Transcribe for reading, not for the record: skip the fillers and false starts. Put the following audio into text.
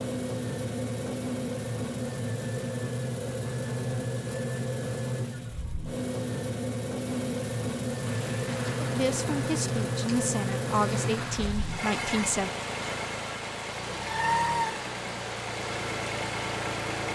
This from his speech in the Senate, August 18, 1970.